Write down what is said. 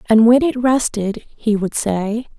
And when it rested, he would say,